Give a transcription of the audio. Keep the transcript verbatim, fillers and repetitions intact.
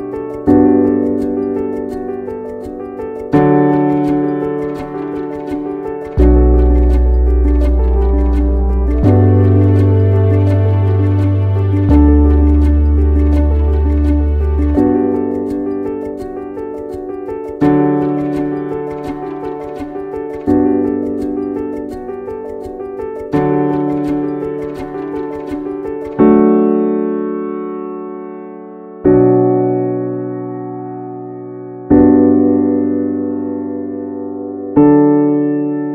(no speech)